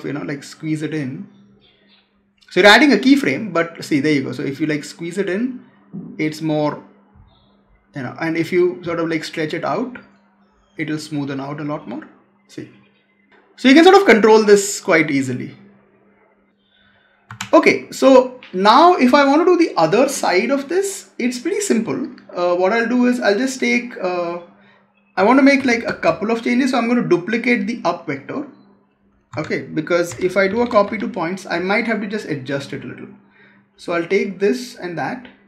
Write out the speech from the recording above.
like squeeze it in. So you're adding a keyframe, but see, there you go. So if you like squeeze it in, it's more, and if you sort of like stretch it out, it will smoothen out a lot more. See, so you can sort of control this quite easily. Okay, so now if I want to do the other side of this, it's pretty simple. What I'll do is I'll just take, I want to make like a couple of changes. So I'm going to duplicate the up vector. Okay, because if I do a copy to points, I might have to just adjust it a little. So I'll take this and that,